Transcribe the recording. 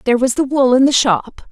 There was the wool in the shop.